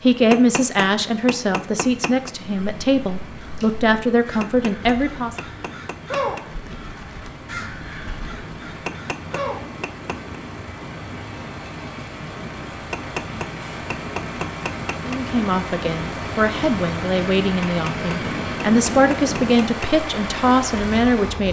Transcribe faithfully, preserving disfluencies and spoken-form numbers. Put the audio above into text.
He gave Missus Ashe and herself the seats next to him at table, looked after their comfort in every possible came off again, for a headwind lay waiting in the offing, and the Spartacus began to pitch and toss in a manner which made